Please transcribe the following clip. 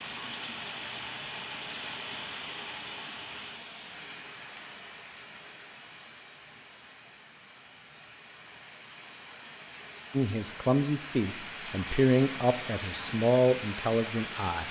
His clumsy feet and peering up at his small, intelligent eye.